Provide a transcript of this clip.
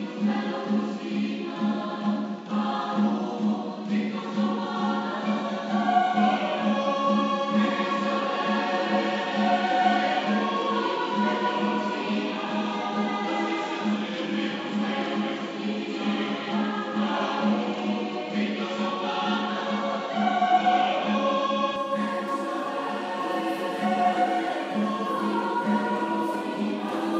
(no speech)